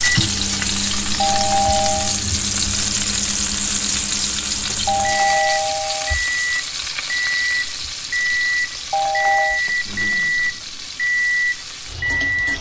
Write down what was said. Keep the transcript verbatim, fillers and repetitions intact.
(no speech)